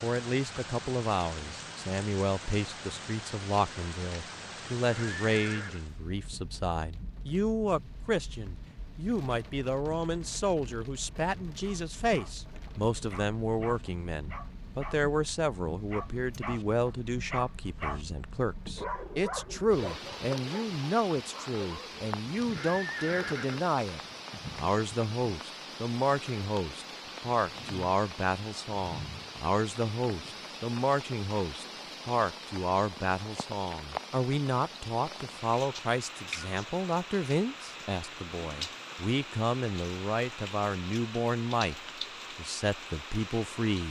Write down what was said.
For at least a couple of hours, Samuel paced the streets of Lockmanville to let his rage and grief subside. "You a Christian. You might be the Roman soldier who spat in Jesus' face." Most of them were working men, but there were several who appeared to be well-to-do shopkeepers and clerks. "It's true, and you know it's true, and you don't dare to deny it." Ours the host, the marching host, hark to our battle song. Ours the host, the marching host, hark to our battle song. "Are we not taught to follow Christ's example, Dr. Vince?" asked the boy. "We come in the right of our newborn might to set the people free,"